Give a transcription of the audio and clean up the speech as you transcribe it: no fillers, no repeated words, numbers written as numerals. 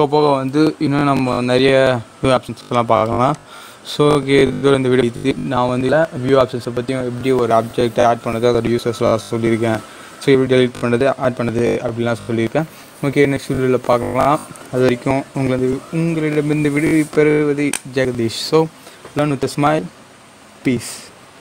போக வந்து இன்னும் நம்ம நிறைய வியூ ஆப்ஷன்ஸ்லாம் பார்க்கலாம். ஸோ ஓகே, இதோட இந்த வீடியோ நான் வந்து வியூ ஆப்ஷன்ஸை பற்றியும் எப்படி ஒரு ஆப்ஜெக்டை ஆட் பண்ணுறது அதோட யூசர்ஸ்லாம் சொல்லியிருக்கேன். ஸோ எப்படி டெலிட் பண்ணுறது ஆட் பண்ணுறது அப்படிலாம் சொல்லியிருக்கேன். ஓகே, நெக்ஸ்ட் வீடியோவில் பார்க்கலாம். அது வரைக்கும் உங்களிடம் இந்த வீடியோ பெறுவது Jagadish. So learn with a smile. Peace.